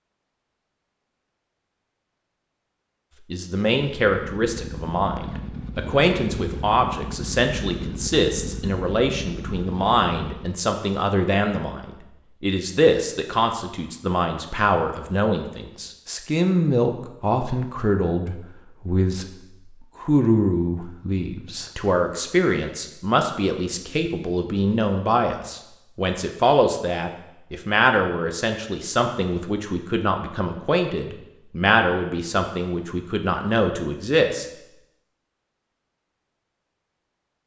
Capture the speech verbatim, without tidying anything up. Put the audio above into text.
Is the main characteristic of a mind. Acquaintance with objects essentially consists in a relation between the mind and something other than the mind. It is this that constitutes the mind's power of knowing things. Skim milk often curdled with kururu leaves, to our experience, must be at least capable of being known by us. Whence it follows that, if matter were essentially something with which we could not become acquainted, matter would be something which we could not know to exist.